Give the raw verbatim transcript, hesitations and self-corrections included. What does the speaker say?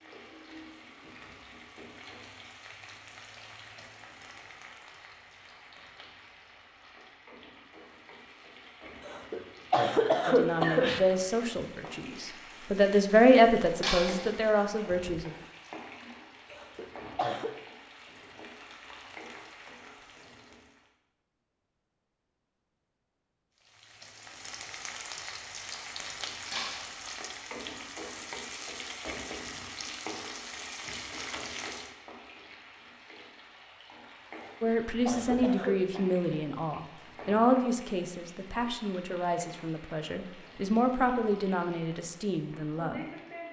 denominated as social virtues, but that this very epithet supposes that there are also virtues of where it produces any degree of humility and awe. In all of these cases, the passion which arises from the pleasure is more properly denominated esteem than love.